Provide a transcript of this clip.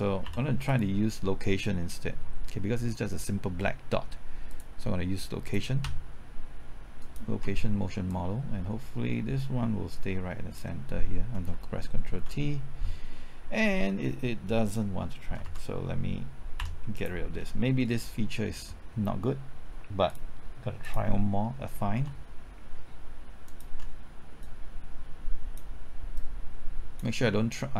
So I'm going to try to use location instead, okay, because it's just a simple black dot. So I'm going to use location motion model, and hopefully this one will stay right in the center here. I'm going to press Ctrl T, and it doesn't want to try it. So let me get rid of this. Maybe this feature is not good, but I'm going to try one more. Fine. Make sure I don't